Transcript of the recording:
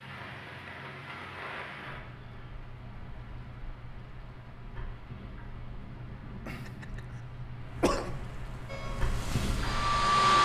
(no speech)